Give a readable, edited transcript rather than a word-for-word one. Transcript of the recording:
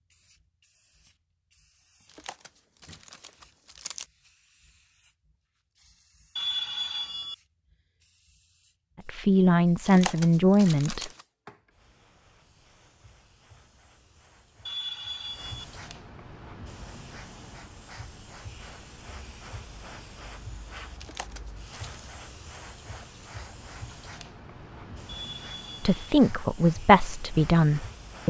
That feline sense of enjoyment. To think what was best to be done.